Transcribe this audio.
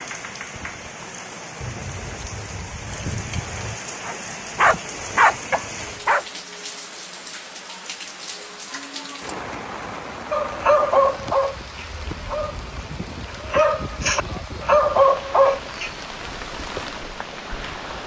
(no speech)